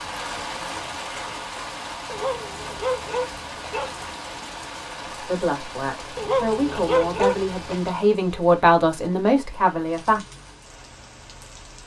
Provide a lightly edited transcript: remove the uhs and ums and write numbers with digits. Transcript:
The bluff worked. For a week or more, Beverly had been behaving toward Baldos in the most cavalier fashion.